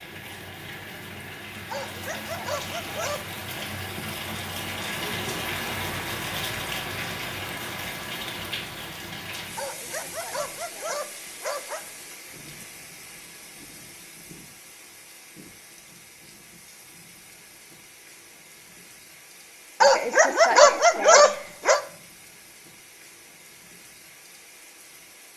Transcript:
It's just like